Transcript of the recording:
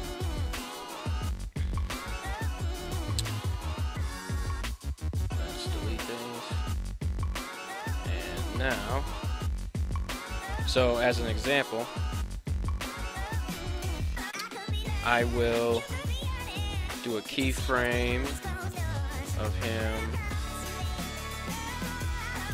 Let's delete things. And now, so as an example, I will do a keyframe of him